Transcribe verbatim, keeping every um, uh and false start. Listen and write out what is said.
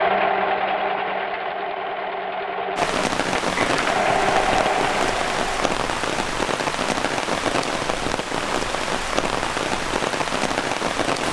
(no speech)